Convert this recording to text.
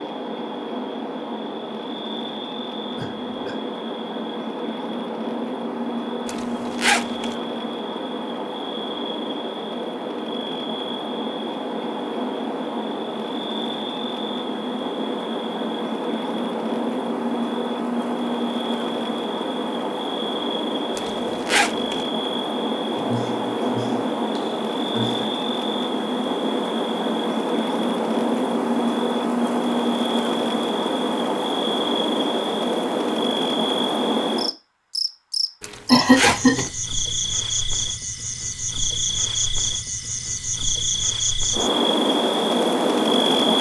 (no speech)